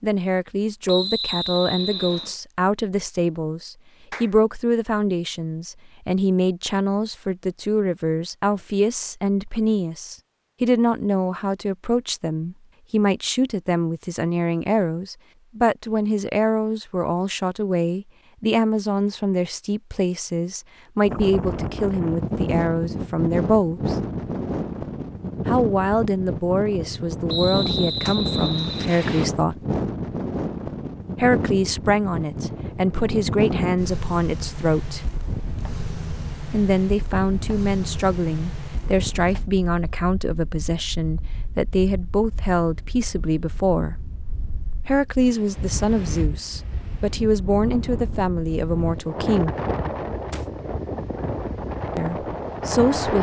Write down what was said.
Then Heracles drove the cattle and the goats out of the stables. He broke through the foundations, and he made channels for the 2 rivers, Alpheus and Peneus. He did not know how to approach them. He might shoot at them with his unerring arrows, but when his arrows were all shot away, the Amazons from their steep places might be able to kill him with the arrows from their bows. How wild and laborious was the world he had come from, Heracles thought. Heracles sprang on it and put his great hands upon its throat. And then they found 2 men struggling, their strife being on account of a possession that they had both held peaceably before. Heracles was the son of Zeus, but he was born into the family of a mortal king. So swift